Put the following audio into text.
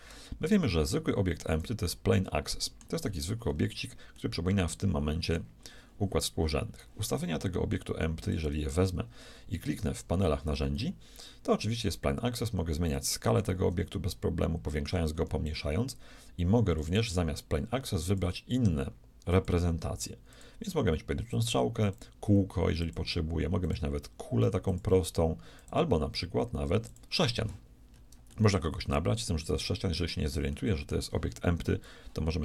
My wiemy, że zwykły obiekt empty to jest plain access. To jest taki zwykły obiekcik, który przypomina w tym momencie układ współrzędnych. Ustawienia tego obiektu empty, jeżeli je wezmę i kliknę w panelach narzędzi, to oczywiście jest plain access. Mogę zmieniać skalę tego obiektu bez problemu, powiększając go, pomniejszając i mogę również zamiast plain access wybrać inne reprezentacje. Więc mogę mieć pojedynczą strzałkę, kółko, jeżeli potrzebuję, mogę mieć nawet kulę taką prostą, albo na przykład nawet sześcian. Można kogoś nabrać, z tym, że to jest sześcian, jeżeli się nie zorientuje, że to jest obiekt empty, to możemy